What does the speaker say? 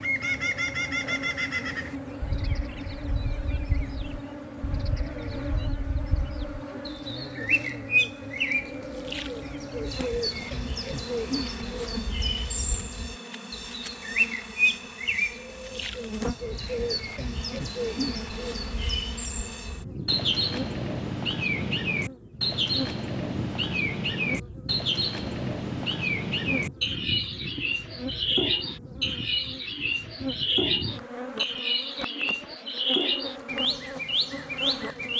(no speech)